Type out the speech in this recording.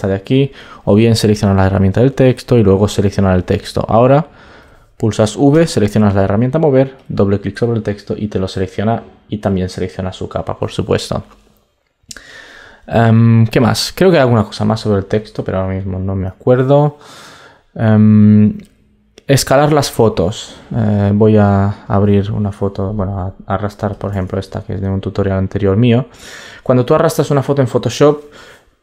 de aquí, o bien seleccionar la herramienta del texto y luego seleccionar el texto. Ahora pulsas V, seleccionas la herramienta mover, doble clic sobre el texto y te lo selecciona, y también selecciona su capa, por supuesto. ¿Qué más? Creo que hay alguna cosa más sobre el texto, pero ahora mismo no me acuerdo. Escalar las fotos. Voy a abrir una foto, bueno, a arrastrar, por ejemplo, esta que es de un tutorial anterior mío. Cuando tú arrastras una foto en Photoshop,